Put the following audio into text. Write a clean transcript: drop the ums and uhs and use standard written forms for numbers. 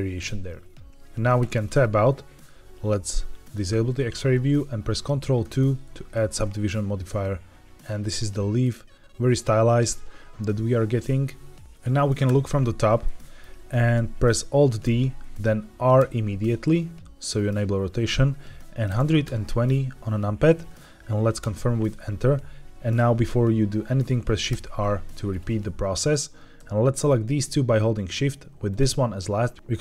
variation there. And now we can tab out. Let's disable the X-ray view and press Ctrl 2 to add subdivision modifier. And this is the leaf, very stylized, that we are getting. And now we can look from the top and press Alt D, then R immediately, so you enable rotation, and 120 on a numpad, and let's confirm with Enter. And now before you do anything, press Shift R to repeat the process, and let's select these two by holding Shift, with this one as last.